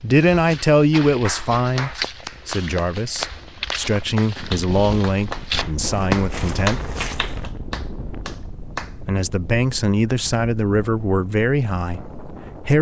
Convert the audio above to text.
"Didn't I tell you it was fine?" said Jarvis, stretching his long length and sighing with content. And as the banks on either side of the river were very high, Harry